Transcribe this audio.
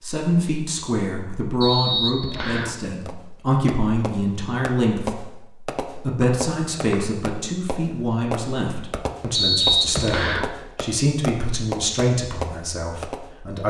7 feet square with a broad roped bedstead, occupying the entire length. A bedside space of but 2 feet wide was left. Countenance was disturbed. She seemed to be putting restraint upon herself, and